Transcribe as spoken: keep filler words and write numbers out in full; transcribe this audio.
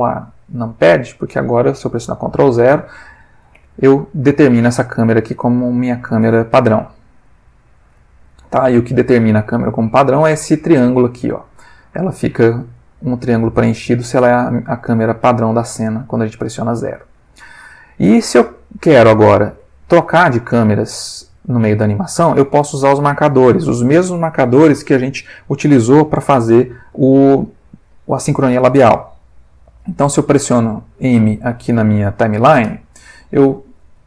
a numpad, porque agora, se eu pressionar control zero, eu determino essa câmera aqui como minha câmera padrão. Tá? E o que determina a câmera como padrão é esse triângulo aqui. Ó. Ela fica um triângulo preenchido se ela é a, a câmera padrão da cena, quando a gente pressiona zero. E se eu quero agora trocar de câmeras no meio da animação, eu posso usar os marcadores, os mesmos marcadores que a gente utilizou para fazer o, o, a sincronia labial. Então, se eu pressiono M aqui na minha timeline, eu